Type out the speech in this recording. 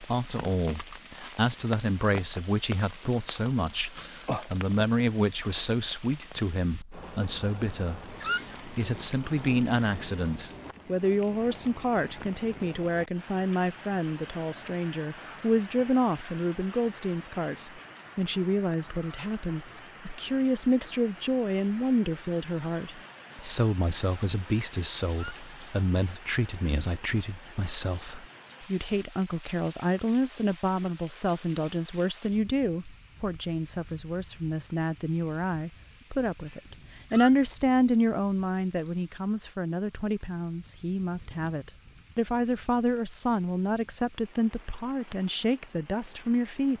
After all, as to that embrace of which he had thought so much, and the memory of which was so sweet to him, and so bitter, it had simply been an accident. Whether your horse and cart can take me to where I can find my friend, the tall stranger, who was driven off in Reuben Goldstein's cart. When she realized what had happened, a curious mixture of joy and wonder filled her heart. I sold myself as a beast is sold, and men have treated me as I treated myself. You'd hate Uncle Carol's idleness and abominable self-indulgence worse than you do. Poor Jane suffers worse from this, Nat, than you or I. Put up with it, and understand in your own mind that when he comes for another 20 pounds, he must have it. If either father or son will not accept it, then depart and shake the dust from your feet.